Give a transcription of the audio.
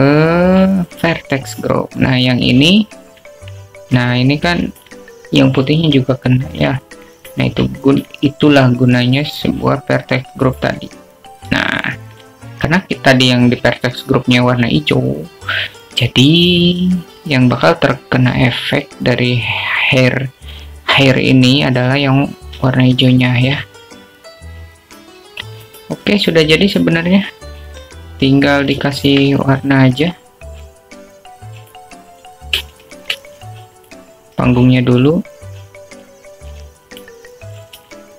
vertex group. Nah yang ini, nah ini kan yang putihnya juga kena ya. Nah itulah gunanya sebuah vertex group tadi. Nah karena kita tadi yang di vertex groupnya warna hijau, jadi yang bakal terkena efek dari hair ini adalah yang warna hijaunya ya. Oke, sudah jadi sebenarnya, tinggal dikasih warna aja panggungnya dulu.